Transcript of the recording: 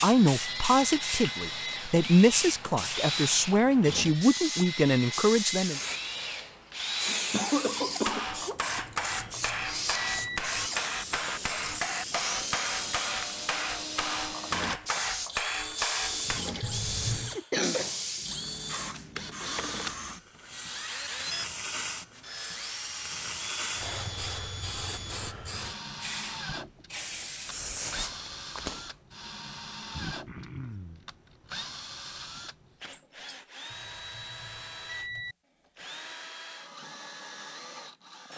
I know positively that Mrs. Clark, after swearing that she wouldn't weaken and encourage them